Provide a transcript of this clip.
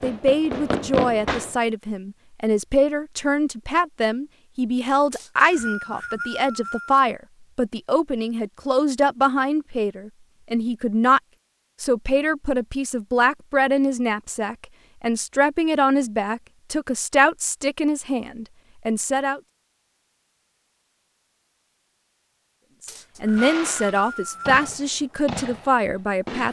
They bayed with joy at the sight of him, and as Peter turned to pat them, he beheld Eisenkopf at the edge of the fire. But the opening had closed up behind Peter, and he could not. So Peter put a piece of black bread in his knapsack, and strapping it on his back, took a stout stick in his hand, and set out, and then set off as fast as she could to the fire by a path